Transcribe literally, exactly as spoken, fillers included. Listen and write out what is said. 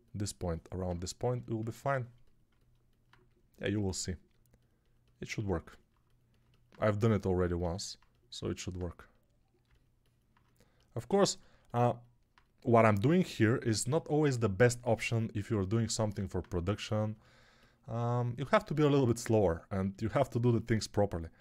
this point, around this point, it will be fine. Yeah, you will see. It should work. I've done it already once, so it should work. Of course, uh, what I'm doing here is not always the best option if you're doing something for production. Um, you have to be a little bit slower and you have to do the things properly.